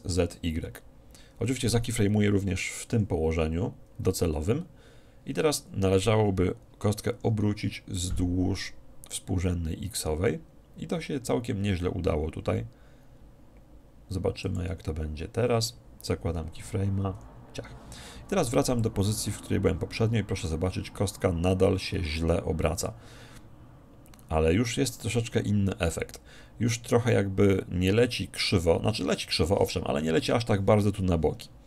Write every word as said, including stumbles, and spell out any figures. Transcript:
Z Y. Oczywiście zakeyframuję również w tym położeniu docelowym i teraz należałoby kostkę obrócić wzdłuż współrzędnej x-owej i to się całkiem nieźle udało tutaj. Zobaczymy, jak to będzie teraz. Zakładam keyframe'a. Ciach. I teraz wracam do pozycji, w której byłem poprzednio i proszę zobaczyć, kostka nadal się źle obraca. Ale już jest troszeczkę inny efekt. Już trochę jakby nie leci krzywo, znaczy leci krzywo, owszem, ale nie leci aż tak bardzo tu na boki.